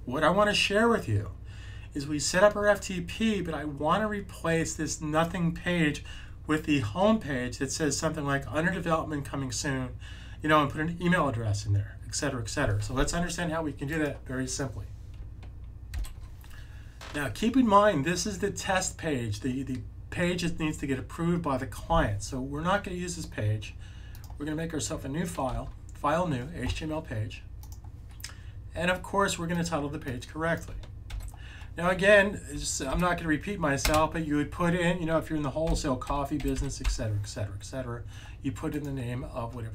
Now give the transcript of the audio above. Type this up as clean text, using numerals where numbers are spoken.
What I want to share with you is we set up our FTP, but I want to replace this nothing page with the home page that says something like under development coming soon, you know, and put an email address in there, et cetera, et cetera. So let's understand how we can do that very simply. Now keep in mind, this is the test page, the page that needs to get approved by the client. So we're not going to use this page. We're going to make ourselves a new file new, HTML page. And of course, we're going to title the page correctly. Now again, I'm not going to repeat myself, but you would put in, you know, if you're in the wholesale coffee business, et cetera, et cetera, et cetera, you put in the name of whatever